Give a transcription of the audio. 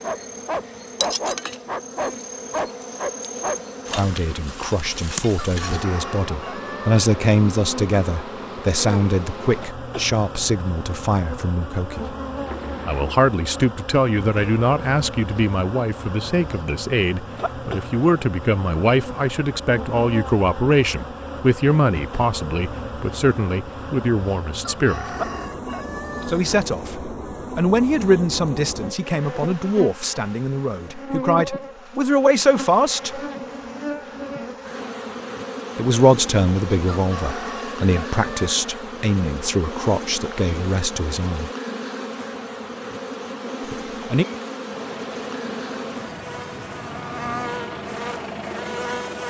Crowded and crushed and fought over the deer's body, and as they came thus together, there sounded the quick, sharp signal to fire from Mukoki. I will hardly stoop to tell you that I do not ask you to be my wife for the sake of this aid, but if you were to become my wife, I should expect all your cooperation, with your money, possibly, but certainly with your warmest spirit. So he set off, and when he had ridden some distance, he came upon a dwarf standing in the road, who cried, "Whither away so fast?" It was Rod's turn with a big revolver, and he had practised aiming through a crotch that gave a rest to his arm.